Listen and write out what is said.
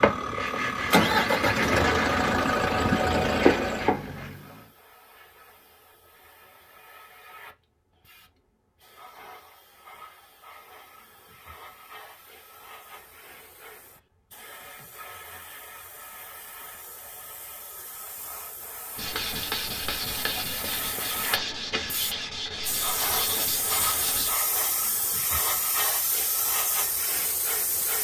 (no speech)